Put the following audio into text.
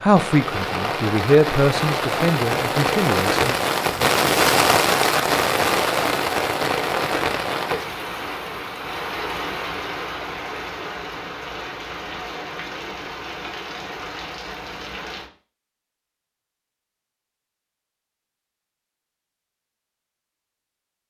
How frequently do we hear persons defending a continuance?